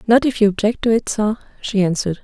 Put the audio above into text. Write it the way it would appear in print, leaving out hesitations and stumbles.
Not if you object to it, sir, she answered.